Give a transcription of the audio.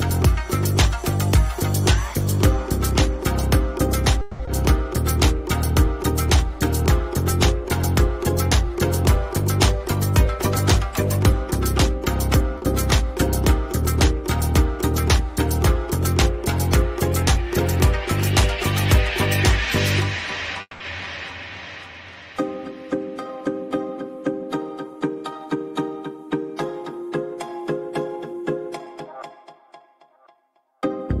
(no speech)